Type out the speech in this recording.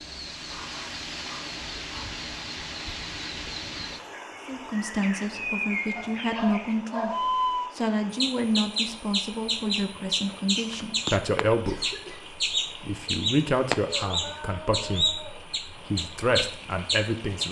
Circumstances over which you had no control, so that you were not responsible for your present condition. At your elbow. If you reach out your arm, you can touch him. He's dressed and everything's